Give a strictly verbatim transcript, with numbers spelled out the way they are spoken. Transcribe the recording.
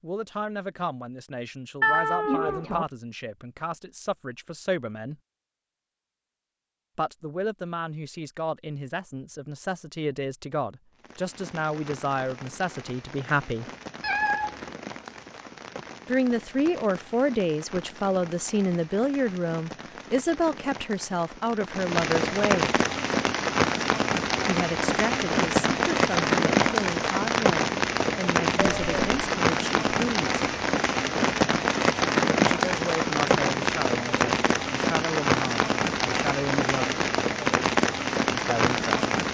Will the time never come when this nation shall rise up higher than partisanship and cast its suffrage for sober men? But the will of the man who sees God in his essence of necessity adheres to God, just as now we desire of necessity to be happy. During the three or four days which followed the scene in the billiard room, Isabel kept herself out of her lover's way. He had extracted his secret from her at Tilling Causeway, and might use it against her if she pleased. When she goes away from us there is a shadow on her, a shadow on the heart, a shadow in the blood. Is very impressive.